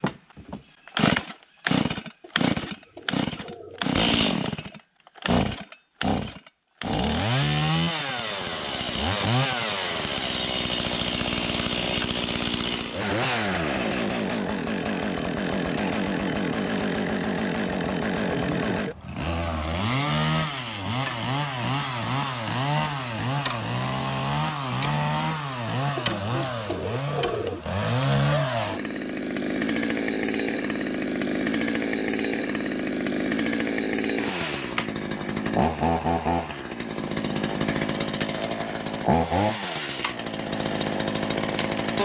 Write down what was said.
(no speech)